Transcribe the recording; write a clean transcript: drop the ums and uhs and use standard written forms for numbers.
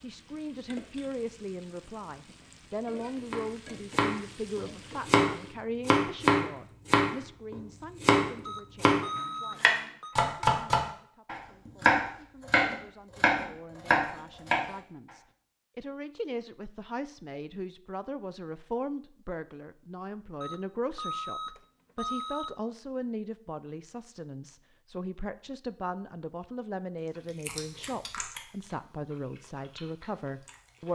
She screamed at him furiously in reply. Then along the road could be seen the figure of a fat man carrying a fishing rod. Miss Green sank back into her chair and quiet. From the fingers onto the floor and then crash into fragments. It originated with the housemaid whose brother was a reformed burglar now employed in a grocer's shop. But he felt also in need of bodily sustenance, so he purchased a bun and a bottle of lemonade at a neighbouring shop and sat by the roadside to recover.